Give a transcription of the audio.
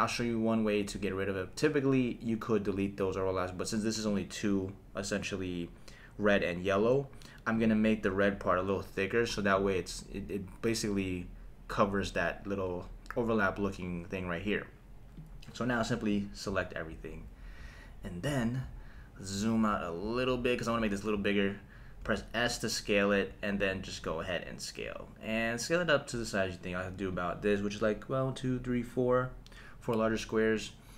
I'll show you one way to get rid of it. Typically, you could delete those overlaps, but since this is only two, essentially red and yellow, I'm gonna make the red part a little thicker, so that way it basically covers that little overlap looking thing right here. So now simply select everything, and then zoom out a little bit because I want to make this a little bigger. Press S to scale it, and then just go ahead and scale it up to the size you think. I'll do about this, which is like 1, 2, 3, 4 larger squares.